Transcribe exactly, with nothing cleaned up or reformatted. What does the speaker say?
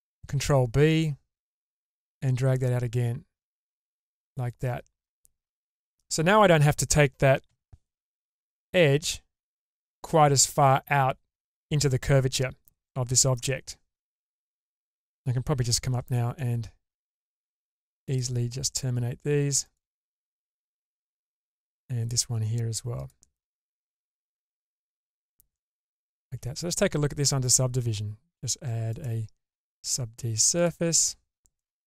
Control B, and drag that out again, like that. So now I don't have to take that edge quite as far out into the curvature of this object. I can probably just come up now and easily just terminate these. And this one here as well. Like that. So let's take a look at this under subdivision. Just add a sub D surface.